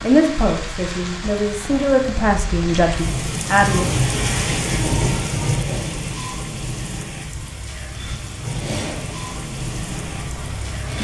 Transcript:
In this part, Sissy, there is a singular capacity in judgment, admiration.